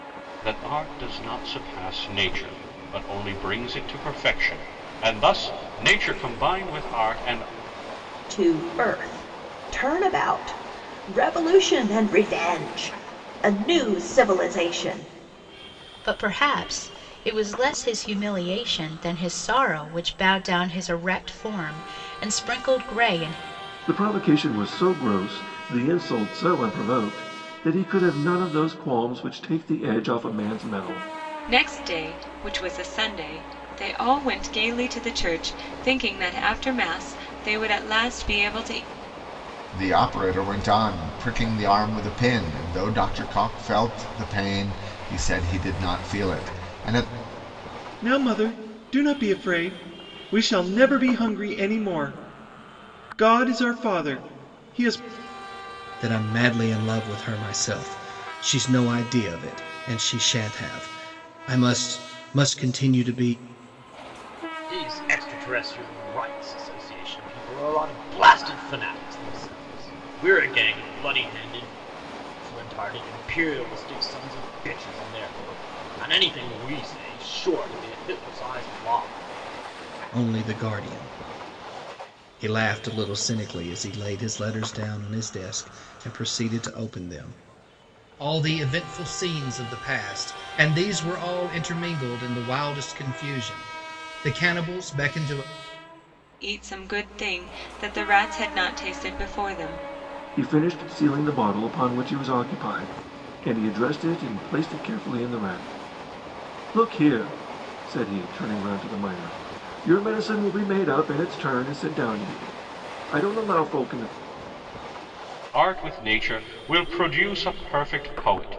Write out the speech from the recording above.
that art does not surpass nature, but only brings it to perfection, and thus nature combined with art and to earth, turnabout, revolution and revenge, a new civilization. But perhaps it was less his humiliation than his sorrow which bowed down his erect form and sprinkled gray in. The provocation was so gross, the insult so unprovoked, that he could have none of those qualms which take the edge off a man's mettle. Next day, which was a Sunday, they all went gaily to the church, thinking that after Mass they would at last be able to eat. The operator went on, pricking the arm with a pin, and though Dr. Cocke felt the pain, he said he did not feel it. Now, Mother, do not be afraid. We shall never be hungry any more. God is our Father. He is... That I'm madly in love with her myself. She's no idea of it, and she shan't have. I must continue to be... These extraterrestrial rights association people are a lot of blasted fanatics themselves. We're a gang of bloody-handed, flint-hearted, imperialistic sons of bitches in their book, and anything we say is sure to be a Hitler-sized law. Only the Guardian. He laughed a little cynically as he laid his letters down on his desk and proceeded to open them. All the eventful scenes of the past, and these were all intermingled in the wildest confusion. The cannibals beckoned to eat some good thing that the rats had not tasted before them. He finished sealing the bottle upon which he was occupied, and he addressed it and placed it carefully in the rack. "Look here," said he, turning round to the miner. "Your medicine will be made up in its turn and sent down to you. I don't allow folk in the... Art with nature will produce a perfect poet,